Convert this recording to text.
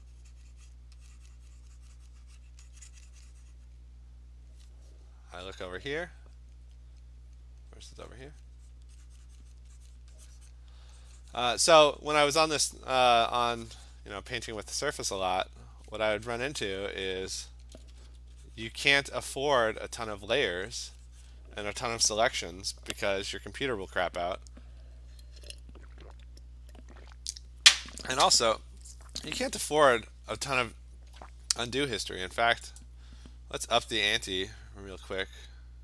I look over here. Where's it over here? So when I was on this, painting with the surface a lot, what I would run into is you can't afford a ton of layers and a ton of selections because your computer will crap out. And also, you can't afford a ton of undo history. In fact, let's up the ante real quick.